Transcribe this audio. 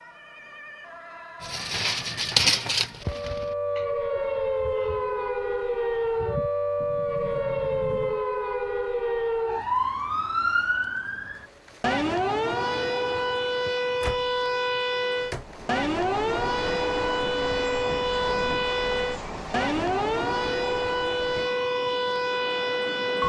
(no speech)